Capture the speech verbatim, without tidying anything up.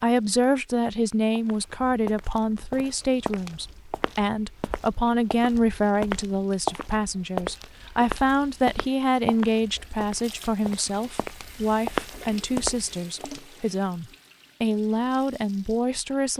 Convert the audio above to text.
I observed that his name was carded upon three staterooms, and, upon again referring to the list of passengers, I found that he had engaged passage for himself, wife, and two sisters, his own. A loud and boisterous